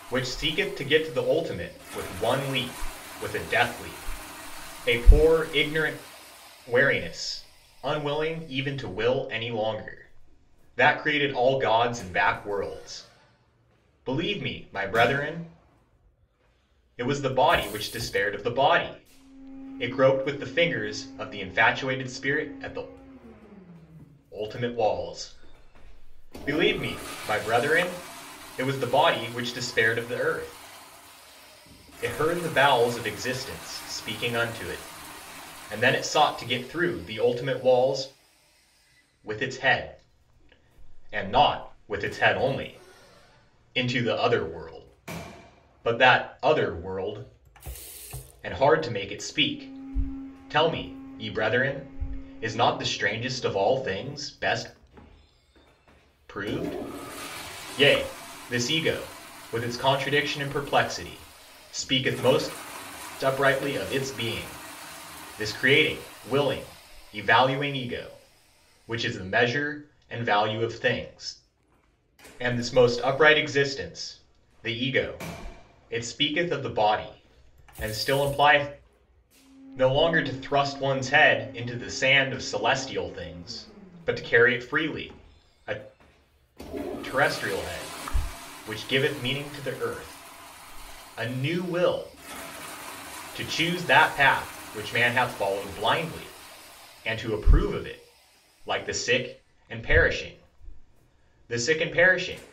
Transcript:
which seeketh to get to the ultimate with one leap, with a death leap. A poor, ignorant wariness, unwilling even to will any longer. That created all gods and back worlds. Believe me, my brethren, it was the body which despaired of the body. It groped with the fingers of the infatuated spirit at the ultimate walls. Believe me, my brethren, it was the body which despaired of the earth. It heard the bowels of existence speaking unto it, and then it sought to get through the ultimate walls with its head, and not with its head only, into the other world. But that other world, and hard to make it speak. Tell me, ye brethren, is not the strangest of all things best proved? Yea, this ego, with its contradiction and perplexity, speaketh most uprightly of its being. This creating, willing, evaluating ego, which is the measure and value of things. And this most upright existence, the ego, it speaketh of the body, and still implieth no longer to thrust one's head into the sand of celestial things, but to carry it freely, a terrestrial head, which giveth meaning to the earth, a new will, to choose that path which man hath followed blindly, and to approve of it, like the sick and perishing. The sick and perishing,